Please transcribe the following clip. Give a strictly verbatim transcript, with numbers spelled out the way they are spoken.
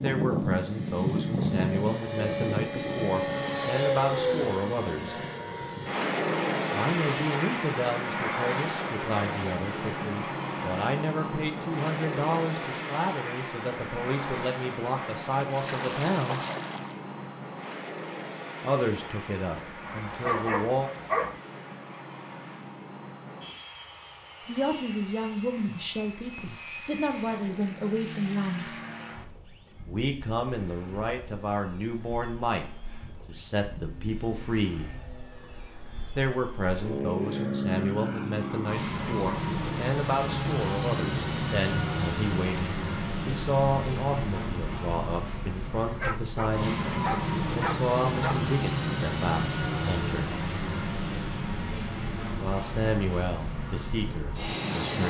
There were present those whom Samuel had met the night before, and about a score of others. "I may be an infidel, Mister Curtis," replied the other, quickly, "but I never paid two hundred dollars to Slattery so that the police would let me block the sidewalks of the town." Others took it up, until the wall... The ordinary young woman of the Shell People did not worry when away from land. "We come in the right of our newborn might to set the people free." There were present those whom Samuel had met the night before, and about a score of others. Then, as he waited, he saw an automobile draw up in front of the sign entrance, and saw Mister Wiggins step out and enter, while Samuel, the seeker, was turning